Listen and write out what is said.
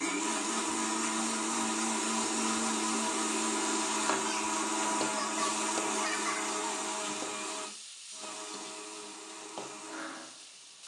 (no speech)